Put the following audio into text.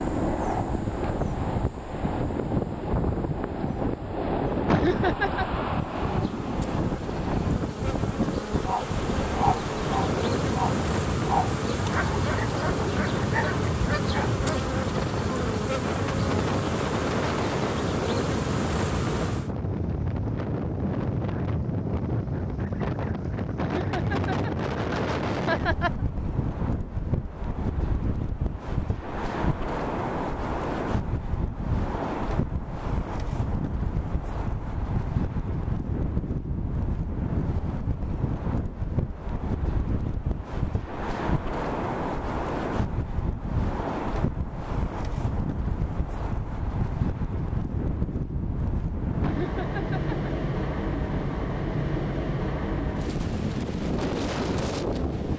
(no speech)